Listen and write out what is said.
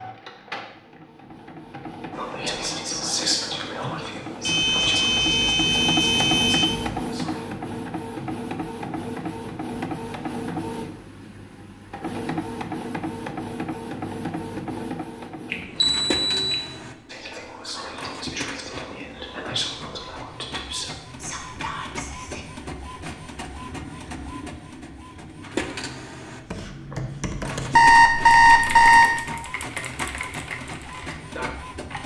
(no speech)